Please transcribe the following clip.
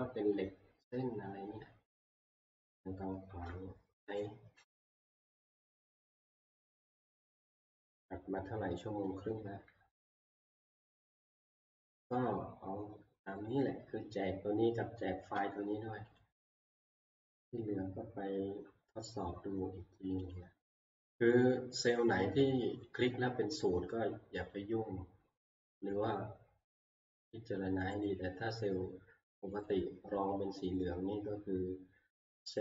ก็เป็นเหล็กเส้นอะไรเนี่ยเตาเผาใช้ตัดมาเท่าไหร่ชั่วโมงครึ่งแล้วก็เอาตามนี้แหละคือแจกตัวนี้กับแจกไฟล์ตัวนี้ด้วยที่เหลือก็ไปทดสอบดูอีกทีนะคือเซลล์ไหนที่คลิกแล้วเป็นศูนย์ก็อย่าไปยุ่งหรือว่าพิจารณาให้ดีแต่ถ้าเซลล์ปกติรองเป็นสีเหลืองนี่ก็คือ